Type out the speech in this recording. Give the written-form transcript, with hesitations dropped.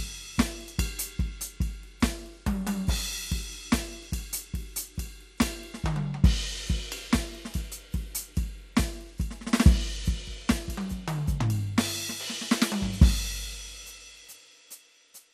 (no speech)